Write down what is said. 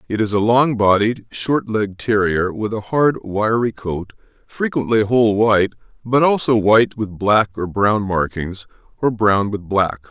It is a long-bodied, short-legged terrier with a hard, wiry coat, frequently whole white, but also white with black or brown markings, or brown with black.